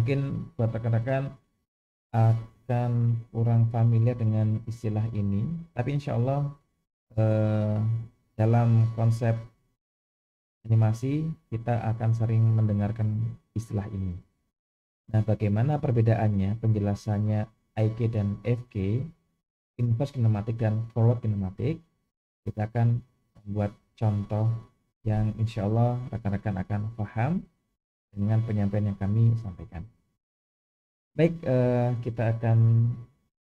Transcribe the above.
Mungkin buat rekan-rekan akan kurang familiar dengan istilah ini, tapi insya Allah dalam konsep animasi kita akan sering mendengarkan istilah ini. Nah, bagaimana perbedaannya, penjelasannya IK dan FK, inverse kinematik dan forward kinematik? Kita akan membuat contoh yang insya Allah rekan-rekan akan paham dengan penyampaian yang kami sampaikan. Baik, kita akan